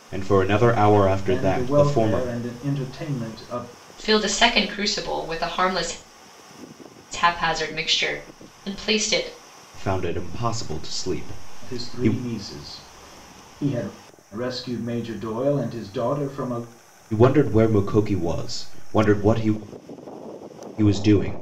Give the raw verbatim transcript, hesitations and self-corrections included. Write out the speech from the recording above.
And for another hour after and that, the, the former and entertainment of filled a second crucible with a harmless, haphazard mixture, and placed it. Found it impossible to sleep. His three he, nieces. He had rescued Major Doyle and his daughter from a... He wondered where Mukoki was, wondered what he, he was doing.